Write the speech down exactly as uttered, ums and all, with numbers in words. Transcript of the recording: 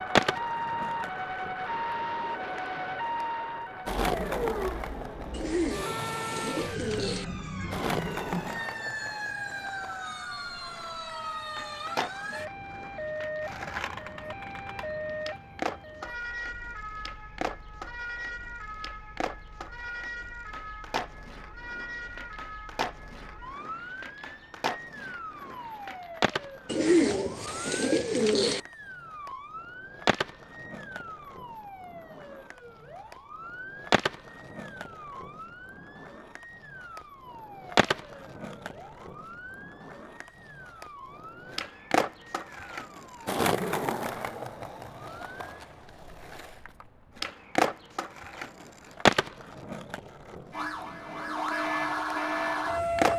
(no speech)